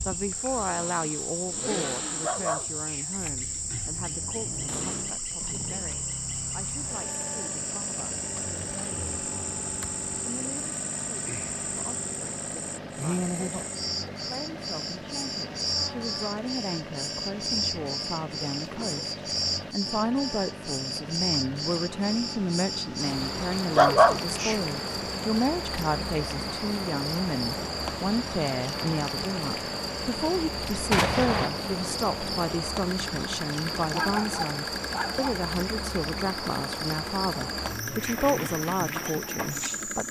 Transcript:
But before I allow you all four to return to your own homes and have the corpse of the hunchback properly buried, I should like to see the father. The maneuver succeeded for officers. The plane felt enchanted. She was riding at anchor close inshore farther down the coast, and final boatfuls of men were returning from the merchantmen carrying the last of the spoils. Your marriage card faces two young women, one fair and the other dark. Before he could proceed further, he was stopped by the astonishment shown by the barnside. They had 100 silver drachmas from our father, which he thought was a large fortune, but